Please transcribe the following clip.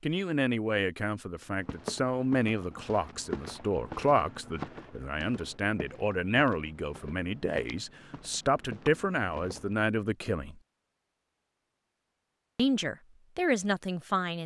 Can you in any way account for the fact that so many of the clocks in the store, clocks that, as I understand it, ordinarily go for many days, stopped at different hours the night of the killing? Danger. There is nothing fine in